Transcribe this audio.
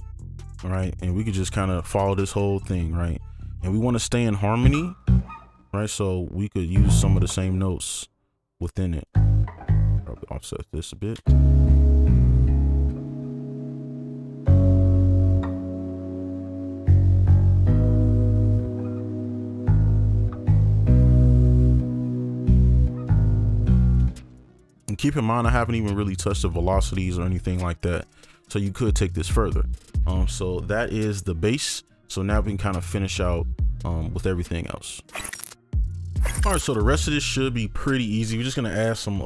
right? And we could just kind of follow this whole thing, right? And we want to stay in harmony, right? So we could use some of the same notes within it. Probably offset this a bit. And keep in mind, I haven't even really touched the velocities or anything like that. So you could take this further. So that is the bass. So now we can kind of finish out with everything else. All right, so the rest of this should be pretty easy. We're just gonna add some